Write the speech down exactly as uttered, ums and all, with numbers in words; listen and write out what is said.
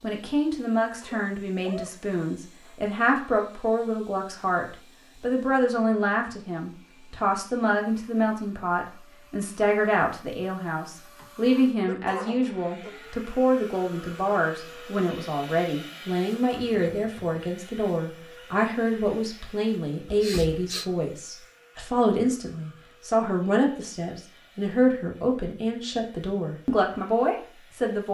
When it came to the muck's turn to be made into spoons, it half broke poor little Gluck's heart, but the brothers only laughed at him, tossed the mug into the melting pot, and staggered out to the alehouse, leaving him, as usual, to pour the gold into bars when it was all ready. Laying my ear, therefore, against the door, I heard what was plainly a lady's voice. I followed instantly, saw her run up the steps, and heard her open and shut the door. "Gluck, my boy," said the voice.